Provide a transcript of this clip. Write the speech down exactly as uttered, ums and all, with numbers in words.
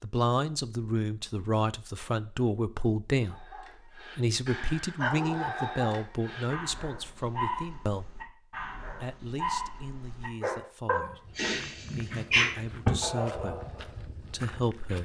The blinds of the room to the right of the front door were pulled down, and his repeated ringing of the bell brought no response from within. Well, at least in the years that followed, he had been able to serve her, to help her,